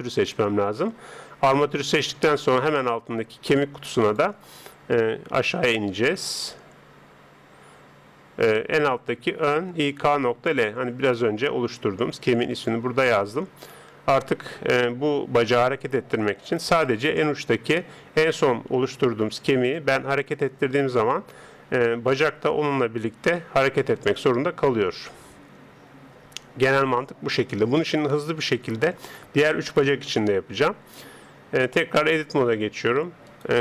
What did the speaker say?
seçmem lazım. Armatürü seçtikten sonra hemen altındaki kemik kutusuna da aşağıya ineceğiz. En alttaki ön ik.l, hani biraz önce oluşturduğumuz kemiğin ismini burada yazdım. Artık bu bacağı hareket ettirmek için sadece en uçtaki en son oluşturduğumuz kemiği ben hareket ettirdiğim zaman bacak da onunla birlikte hareket etmek zorunda kalıyor. Genel mantık bu şekilde. Bunu şimdi hızlı bir şekilde diğer 3 bacak için de yapacağım. Tekrar edit moda geçiyorum.